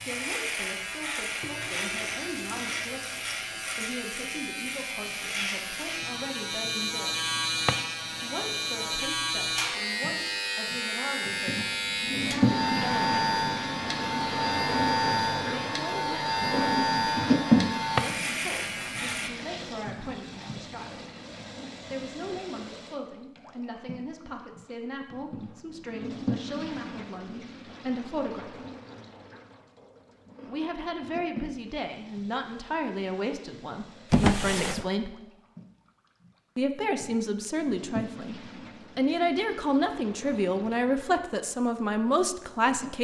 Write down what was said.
Their minister was filled with pleasure and had earned knowledge greatly, for he had taken the evil culture and had quite already done in good. Once for a princess and once as he had already been, he found there was no name on his clothing, and nothing in his pockets save an apple, some string, a shilling map of London, and a photograph. "We have had a very busy day, and not entirely a wasted one," my friend explained. "The affair seems absurdly trifling, and yet I dare call nothing trivial when I reflect that some of my most classic cases